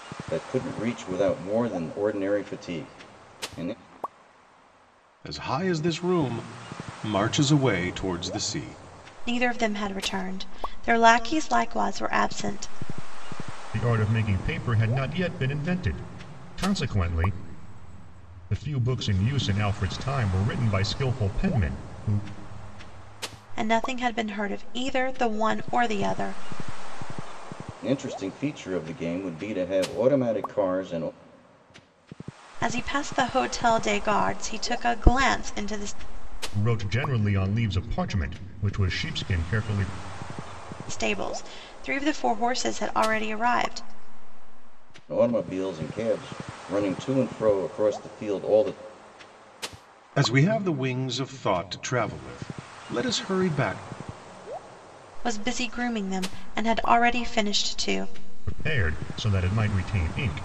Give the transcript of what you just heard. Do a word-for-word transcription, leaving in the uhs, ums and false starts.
that couldn't reach without more than ordinary fatigue. And as high as this room, marches away towards the sea. Neither of them had returned. Their lackeys likewise were absent. The art of making paper had not yet been invented. Consequently, the few books in use in Alfred's time were written by skillful penmen, who... And nothing had been heard of either the one or the other. An interesting feature of the game would be to have automatic cars and... As he passed the Hotel des Gardes, he took a glance into the... Wrote generally on leaves of parchment, which was sheepskin carefully... Stables. Three of the four horses had already arrived. Automobiles and cabs running to and fro across the field all the... As we have the wings of thought to travel with, let us hurry back. Was busy grooming them, and had already finished two. Prepared so that it might retain ink.